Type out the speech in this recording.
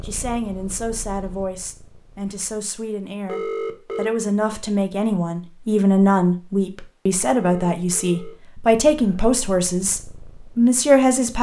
She sang it in so sad a voice, and to so sweet an air, that it was enough to make anyone, even a nun, weep. He said about that, you see, by taking post-horses, Monsieur has his